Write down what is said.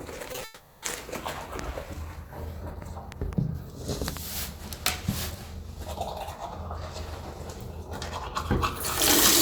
(no speech)